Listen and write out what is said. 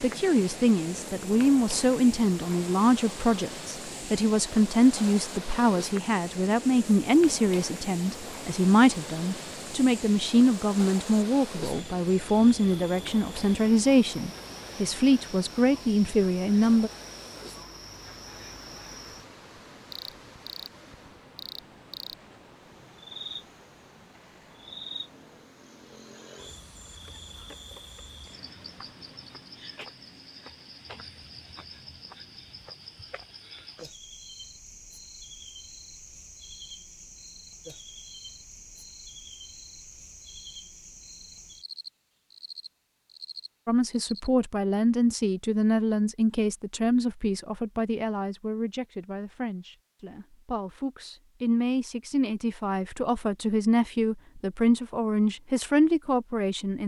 The curious thing is that William was so intent on his larger projects that he was content to use the powers he had without making any serious attempt, as he might have done, to make the machine of government more workable by reforms in the direction of centralization. His fleet was greatly inferior in number. Promised his support by land and sea to the Netherlands in case the terms of peace offered by the Allies were rejected by the French. Paul Fuchs, in May 1685, to offer to his nephew, the Prince of Orange, his friendly cooperation in